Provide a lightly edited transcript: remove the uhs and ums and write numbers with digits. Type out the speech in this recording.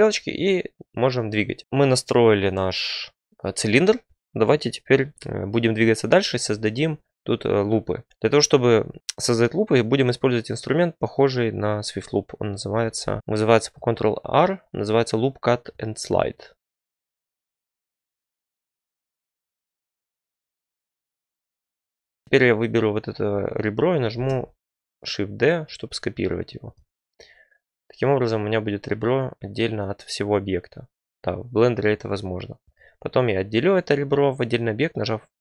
стрелочки и можем двигать. Мы настроили наш цилиндр. Давайте теперь будем двигаться дальше и создадим тут лупы. Для того, чтобы создать лупы, будем использовать инструмент, похожий на Swift Loop. Он называется по Ctrl-R, называется Loop Cut and Slide. Теперь я выберу вот это ребро и нажму Shift-D, чтобы скопировать его. Таким образом у меня будет ребро отдельно от всего объекта. Да, в блендере это возможно. Потом я отделю это ребро в отдельный объект, нажав